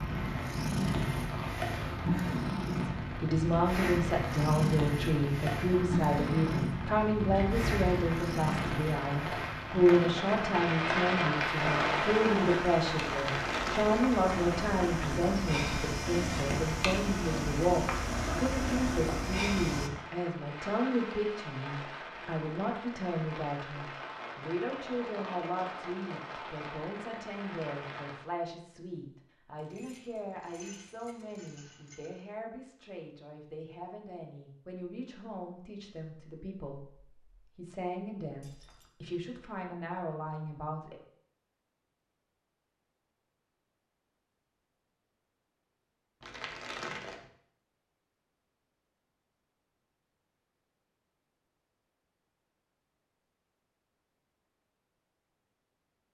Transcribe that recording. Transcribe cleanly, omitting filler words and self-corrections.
He dismounted and sat down under a tree that grew beside the river, carving blankets surrounded the plastic behind, who in a short time returned him to her, holding the precious one. Charming lost no time in presenting him to the princess and pointing him to the wall. But the princess pleaded, as my tongue will picture me, I will not return without her. Little children have love to eat, their bones are tender, their flesh is sweet. I do not care, I eat so many, if their hair be straight or if they haven't any. When you reach home, teach them to the people. He sang and danced. If you should find an arrow lying about it,